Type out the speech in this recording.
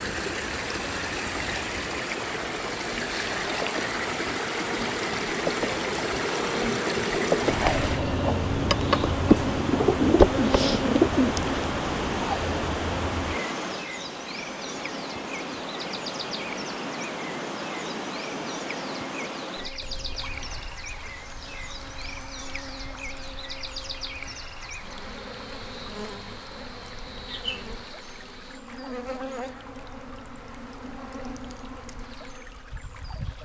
(no speech)